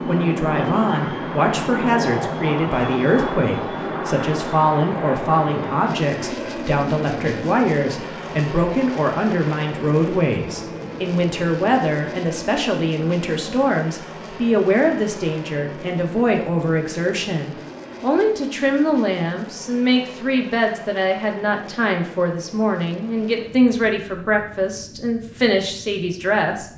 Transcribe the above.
When you drive on, watch for hazards created by the earthquake, such as fallen or falling objects, downed electric wires, and broken or undermined roadways. In winter weather, and especially in winter storms, be aware of this danger and avoid overexertion. Only to trim the lamps and make 3 beds that I had not time for this morning, and get things ready for breakfast, and finish Sadie's dress.